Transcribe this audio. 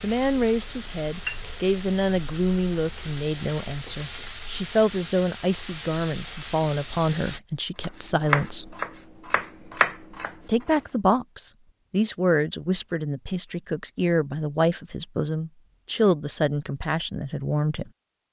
The man raised his head, gave the nun a gloomy look, and made no answer. She felt as though an icy garment had fallen upon her, and she kept silence. "Take back the box." These words, whispered in the pastry cook's ear by the wife of his bosom, chilled the sudden compassion that had warmed him.